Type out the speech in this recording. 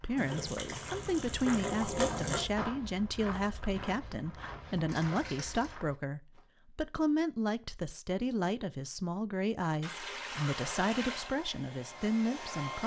appearance was something between the aspect of a shabby, genteel half-pay captain and an unlucky stockbroker. But Clement liked the steady light of his small gray eyes and the decided expression of his thin lips and